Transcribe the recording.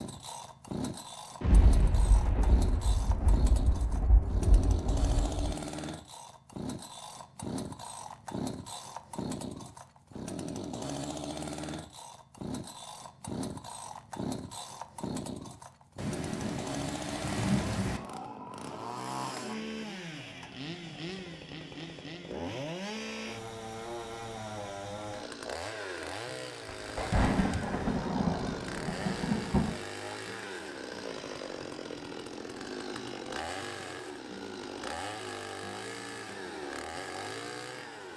(no speech)